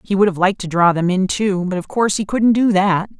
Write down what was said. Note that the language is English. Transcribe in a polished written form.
He would have liked to draw them in too, but of course he couldn't do that.